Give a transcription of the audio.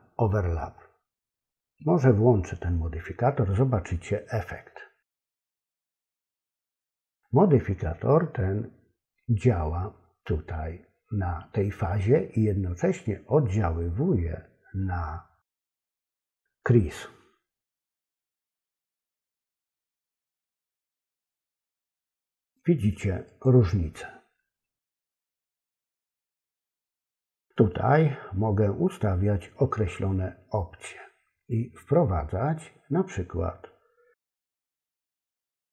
overlap. Może włączę ten modyfikator, zobaczycie efekt. Modyfikator ten działa tutaj na tej fazie i jednocześnie oddziaływuje na crease. Widzicie różnicę. Tutaj mogę ustawiać określone opcje i wprowadzać na przykład